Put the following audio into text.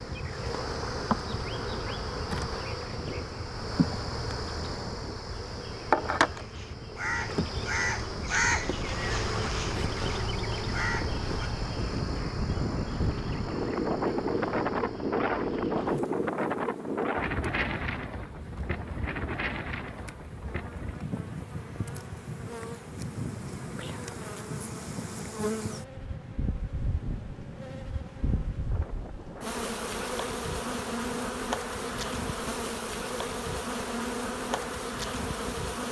(no speech)